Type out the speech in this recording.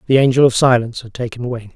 The Angel of Silence had taken wing.